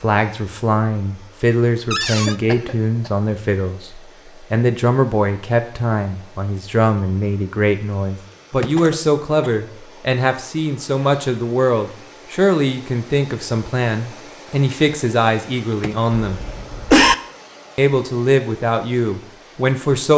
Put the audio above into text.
Flags were flying, fiddlers were playing gay tunes on their fiddles, and the drummer boy kept time on his drum and made a great noise. "But you are so clever, and have seen so much of the world. Surely you can think of some plan." And he fixed his eyes eagerly on them. "Able to live without you, when for so